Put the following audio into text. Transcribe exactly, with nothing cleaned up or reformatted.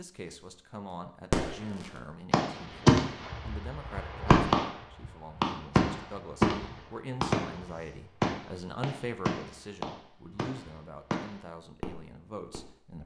This case was to come on at the June term in eighteen forty, and the Democratic Council, chief among whom was Mister Douglas, were in some anxiety, as an unfavorable decision would lose them about ten thousand alien votes in the